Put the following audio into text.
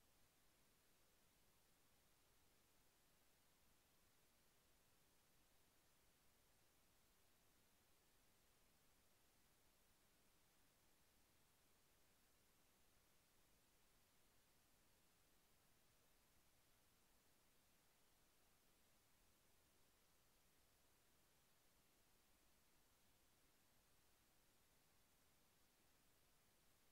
(no speech)